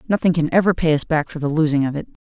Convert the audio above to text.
Nothing can ever pay us back for the losing of it.